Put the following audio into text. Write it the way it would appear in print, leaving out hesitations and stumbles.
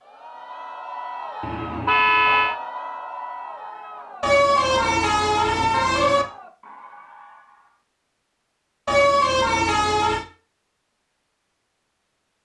(no speech)